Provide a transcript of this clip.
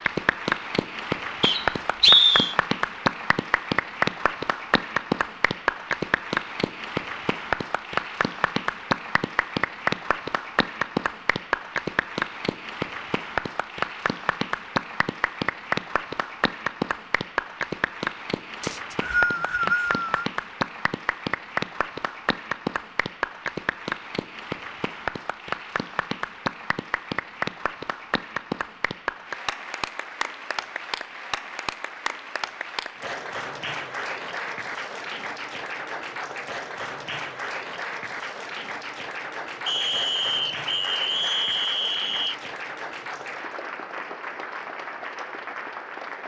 (no speech)